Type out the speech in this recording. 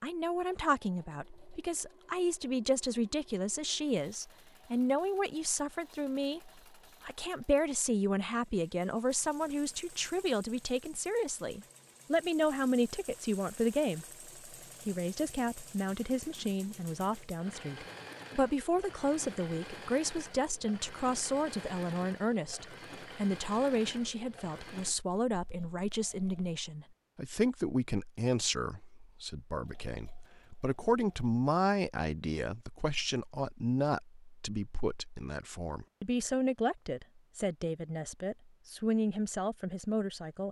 I know what I'm talking about, because I used to be just as ridiculous as she is. And knowing what you suffered through me, I can't bear to see you unhappy again over someone who's too trivial to be taken seriously. Let me know how many tickets you want for the game. He raised his cap, mounted his machine, and was off down the street. But before the close of the week, Grace was destined to cross swords with Eleanor and Ernest, and the toleration she had felt was swallowed up in righteous indignation. I think that we can answer, said Barbicane. But according to my idea, the question ought not to be put in that form. To be so neglected, said David Nesbitt, swinging himself from his motorcycle